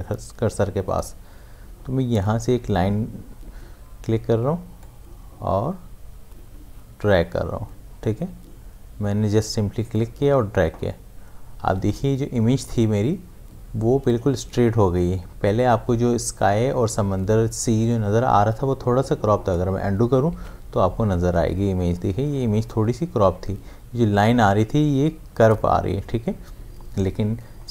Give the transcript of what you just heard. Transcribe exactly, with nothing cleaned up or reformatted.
Cursor के पास। तो मैं यहाँ से एक लाइन क्लिक कर रहा हूँ और ड्रैग कर रहा हूँ, ठीक है। मैंने जस्ट सिंपली क्लिक किया और ड्रैग किया। आप देखिए जो इमेज थी मेरी वो बिल्कुल स्ट्रेट हो गई है। पहले आपको जो स्काई और समंदर सी जो नज़र आ रहा था वो थोड़ा सा क्रॉप था। अगर मैं एंडू करूँ तो आपको नज़र आएगी इमेज। देखिए ये इमेज थोड़ी सी क्रॉप थी, जो लाइन आ रही थी ये कर्व आ रही है, ठीक है। लेकिन